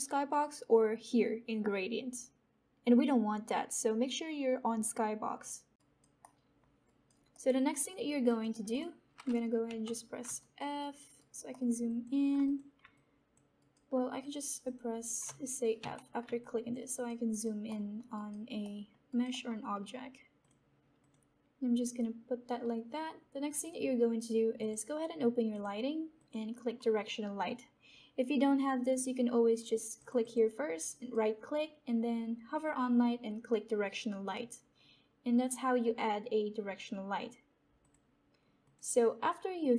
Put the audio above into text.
Skybox or here in Gradient. And we don't want that, so make sure you're on Skybox. So the next thing that you're going to do, I'm going to go ahead and just press F so I can zoom in. Well, I can just press, say F after clicking this so I can zoom in on a mesh or an object. I'm just going to put that like that. The next thing that you're going to do is go ahead and open your lighting and click directional light. If you don't have this, you can always just click here first, right click, and then hover on light and click directional light. And that's how you add a directional light. So after you've